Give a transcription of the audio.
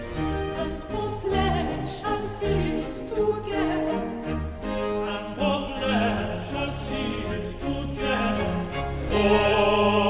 (no speech)